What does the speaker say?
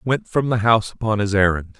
went from the house upon his errand.